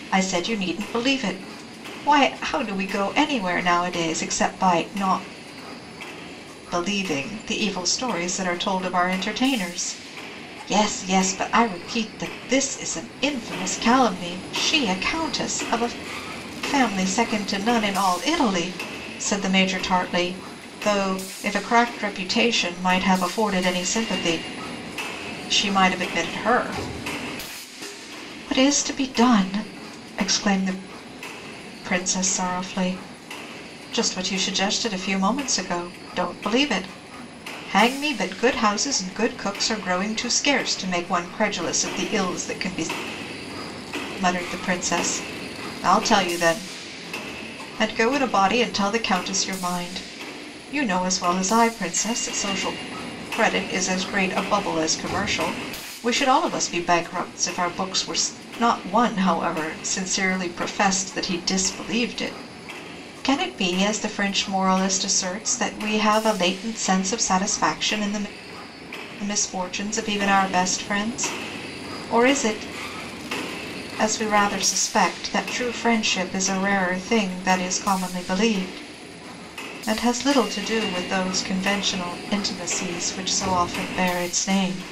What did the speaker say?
I said you needn't believe it. Why, how do we go anywhere nowadays except by not believing the evil stories that are told of our entertainers? Yes, yes, but I repeat that this is an infamous calumny. She a countess of a family second to none in all Italy, said the Major tartly, though if a cracked reputation might have afforded any sympathy, she might have admitted her. What is to be done? Exclaimed the Princess sorrowfully. Just what you suggested a few moments ago. Don't believe it. Hang me, but good houses and good cooks are growing too scarce to make one credulous of the ills that can be, muttered the Princess. I'll tell you then. And go in a body and tell the Countess your mind. You know as well as I, Princess, that social credit is as great a bubble as commercial. We should all of us be bankrupts if our books were not one, however, sincerely professed that he disbelieved it. Can it be, as the French moralist asserts, that we have a latent sense of satisfaction in the misfortunes of even our best friends? Or is it, as we rather suspect, that true friendship is a rarer thing than is commonly believed, and has little to do with those conventional intimacies which so often bear its name?